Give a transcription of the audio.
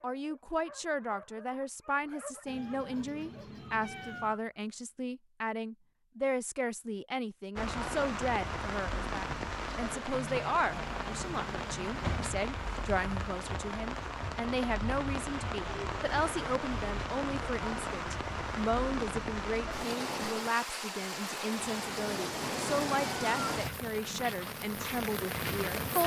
"Are you quite sure, doctor, that her spine has sustained no injury?" asked the father anxiously, adding, "There is scarcely anything I should so dread for her as that." "And suppose they are? They shall not hurt you," he said, drawing her closer to him. "And they have no reason to be." But Elsie opened them only for an instant, moaned as if in great pain, and relapsed again into insensibility, so like death that Carrie shuddered and trembled with fear.